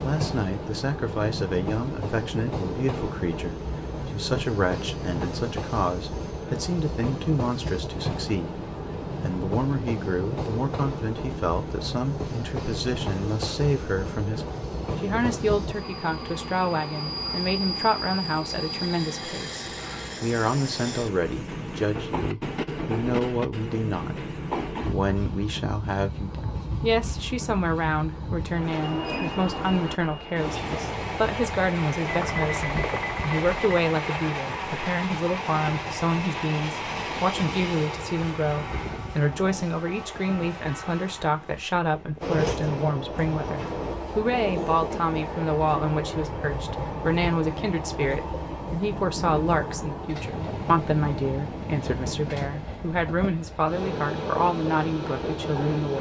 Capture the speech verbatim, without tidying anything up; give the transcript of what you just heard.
Last night, the sacrifice of a young, affectionate, and beautiful creature to such a wretch and in such a cause had seemed a thing too monstrous to succeed, and the warmer he grew, the more confident he felt that some interposition must save her from his... She harnessed the old turkey cock to a straw wagon, and made him trot round the house at a tremendous pace. We are on the scent already, judge you, who know what we do not, when we shall have you... Yes, she's somewhere round, returned Nan, with most unmaternal carelessness. But his garden was his best medicine, and he worked away like a beaver, preparing his little farm, sowing his beans, watching eagerly to see them grow, and rejoicing over each green leaf and slender stalk that shot up and flourished in the warm spring weather. "Hooray!" bawled Tommy from the wall on which he was perched, for Nan was a kindred spirit, and he foresaw larks in the future. "Want them, my dear," answered Mister Bear, who had room in his fatherly heart for all the naughty, neglected children in the world.